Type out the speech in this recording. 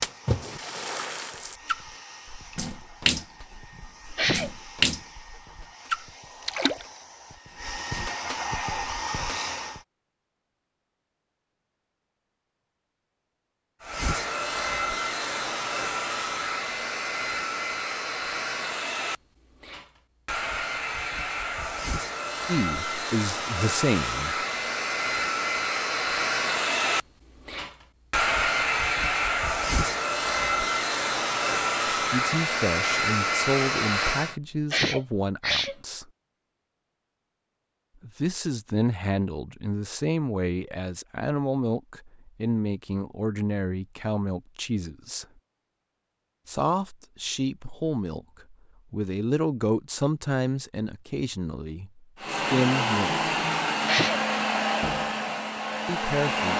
E is the same. Eaten fresh and sold in packages of 1 ounce. This is then handled in the same way as animal milk in making ordinary cow milk cheeses. Soft sheep whole milk, with a little goat sometimes and occasionally, skim milk. Be careful